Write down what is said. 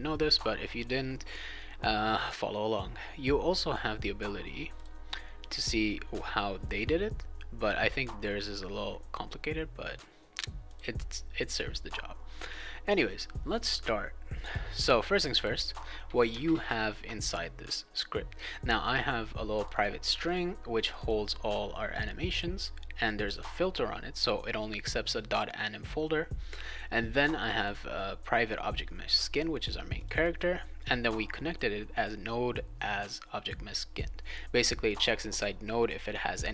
know this, but if you didn't, follow along. You also have the ability to see how they did it, but I think theirs is a little complicated, but it serves the job. Anyways, let's start. So first things first, what you have inside this script. Now I have a little private string which holds all our animations, and there's a filter on it, so it only accepts a .anim folder. And then I have a private object mesh skin, which is our main character, and then we connected it as node as object mesh skin. Basically it checks inside node if it has any